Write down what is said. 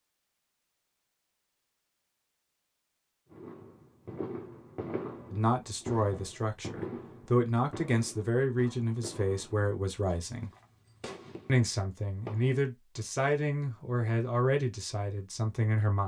Did not destroy the structure, though it knocked against the very region of his face where it was rising. Something, and either deciding or had already decided something in her mind.